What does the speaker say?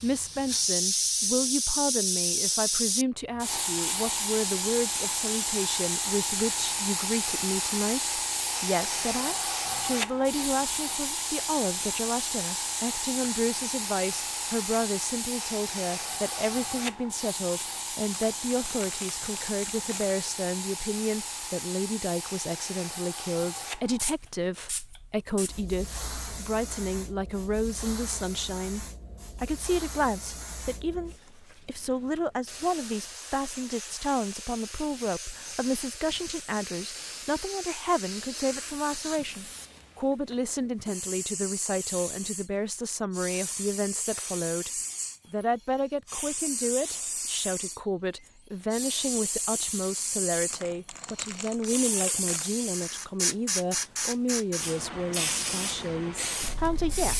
Miss Benson, will you pardon me if I presume to ask you what were the words of salutation with which you greeted me tonight? Yes, said I. She was the lady who asked me for the olives at your last dinner. Acting on Bruce's advice, her brother simply told her that everything had been settled and that the authorities concurred with the barrister in the opinion that Lady Dyke was accidentally killed. A detective, echoed Edith, brightening like a rose in the sunshine. I could see at a glance that even if so little as one of these fastened its talons upon the pull rope of Mrs. Gushington Andrews, nothing under heaven could save it from laceration. Corbett listened intently to the recital and to the barrister's summary of the events that followed. "That I'd better get quick and do it," shouted Corbett, vanishing with the utmost celerity. But then women like my Jean are not common either, or myriads were lost fashions. "Counter, yeah,